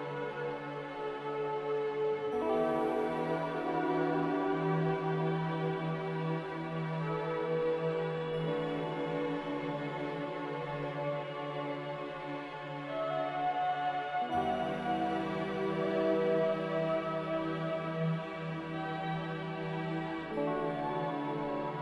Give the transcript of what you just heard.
(no speech)